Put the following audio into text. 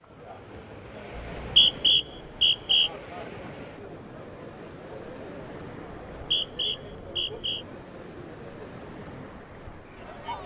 (no speech)